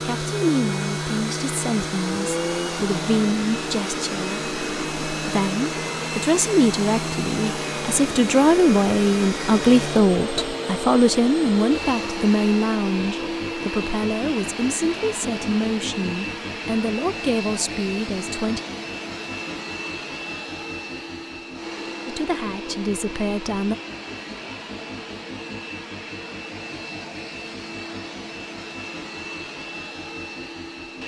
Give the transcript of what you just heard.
Captain Nemo finished his sentence with a vehement gesture. Then, addressing me directly, as if to drive away an ugly thought, I followed him and went back to the main lounge. The propeller was instantly set in motion, and the log gave our speed as 20 to the hatch and disappeared down the